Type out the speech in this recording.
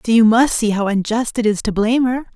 You must see how unjust it is to blame her.